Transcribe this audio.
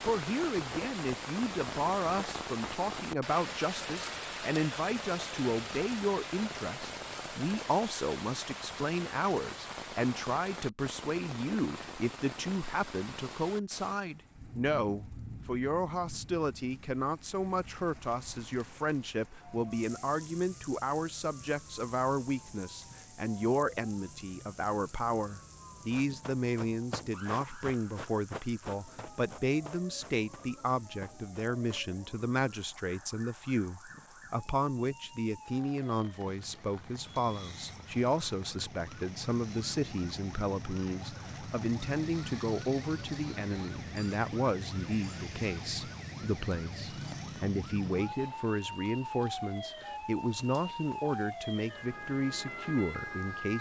For here again, if you debar us from talking about justice and invite us to obey your interest, we also must explain ours, and try to persuade you if the two happen to coincide. No, for your hostility cannot so much hurt us as your friendship will be an argument to our subjects of our weakness, and your enmity of our power. These the Melians did not bring before the people, but bade them state the object of their mission to the magistrates and the few, upon which the Athenian envoy spoke as follows. She also suspected some of the cities in Peloponnese of intending to go over to the enemy, and that was indeed the case, the place. And if he waited for his reinforcements, it was not in order to make victory secure in case